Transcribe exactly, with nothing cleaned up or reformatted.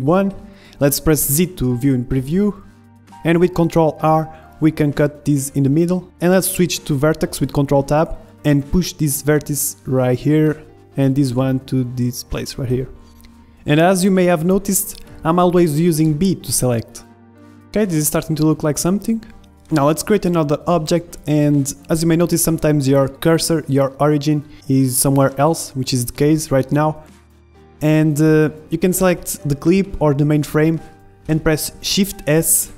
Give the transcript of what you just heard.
one. Let's press Z to view in preview, and with control R we can cut this in the middle, and let's switch to vertex with control tab and push this vertex right here and this one to this place right here. And as you may have noticed, I'm always using B to select. Okay, this is starting to look like something. Now let's create another object, and as you may notice, sometimes your cursor, your origin is somewhere else, which is the case right now. And uh, you can select the clip or the main frame and press Shift S